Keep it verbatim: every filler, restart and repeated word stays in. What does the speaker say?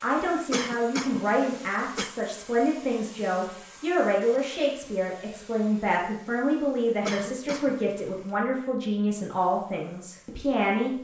I don't see how you can write and act such splendid things, Joe. You're a regular Shakespeare, exclaimed Beth, who firmly believed that her sisters were gifted with wonderful genius in all things. The piano,